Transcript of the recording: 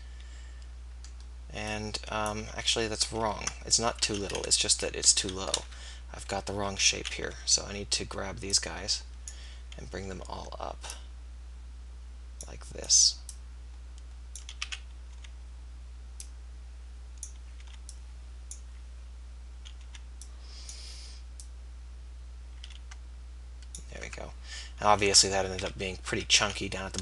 And actually that's wrong. It's not too little, it's just that it's too low. I've got the wrong shape here, so I need to grab these guys and bring them all up like this. There we go. Now obviously that ended up being pretty chunky down at the